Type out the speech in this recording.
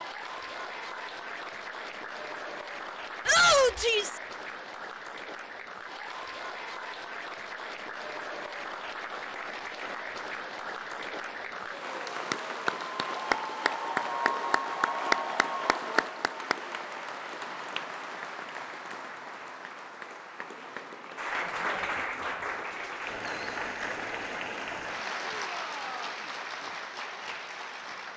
Oh, jeez!